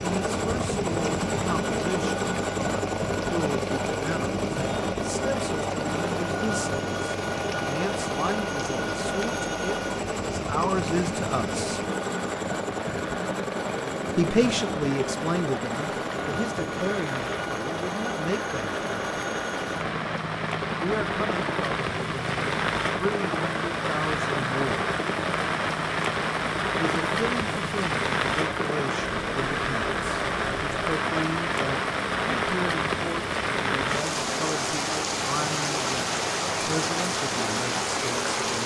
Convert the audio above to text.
And it's personal competition with the animal. Stepsister remembers this sentence. Aunt's life is as sweet to it as ours is to us. He patiently explained to them that his declaring it would not make them free. We are coming from 300,000 more. It is a fitting fulfillment of the Declaration of Independence, which proclaimed that we here report to the colored people, I am the President of the United States of America.